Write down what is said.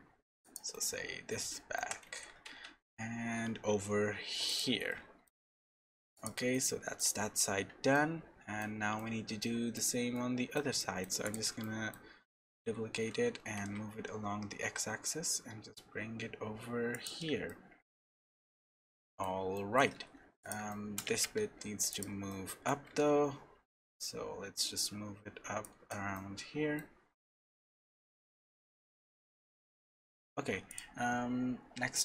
So say this back and over here. Okay, so that's that side done, and now we need to do the same on the other side. So I'm just gonna duplicate it and move it along the x-axis and just bring it over here. All right, this bit needs to move up though, so let's just move it up around here. Okay, next